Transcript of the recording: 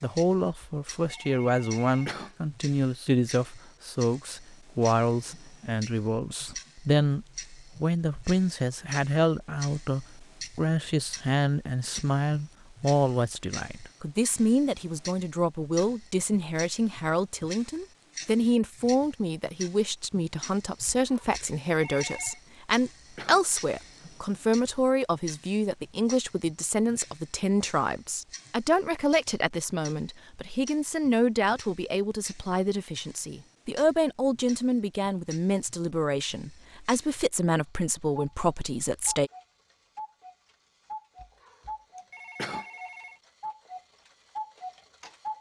The whole of her first year was one continual series of sulks, quarrels, and revolts. Then, when the princess had held out a gracious hand and smiled, all was delight. Could this mean that he was going to draw up a will disinheriting Harold Tillington? Then he informed me that he wished me to hunt up certain facts in Herodotus and elsewhere, confirmatory of his view that the English were the descendants of the 10 tribes. I don't recollect it at this moment, but Higginson no doubt will be able to supply the deficiency. The urbane old gentleman began with immense deliberation, as befits a man of principle when property is at stake.